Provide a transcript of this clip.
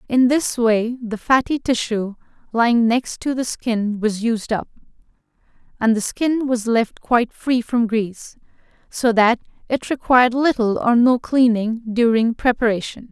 In this way, the fatty tissue lying next to the skin was used up, and the skin was left quite free from grease, so that it required little or no cleaning during preparation.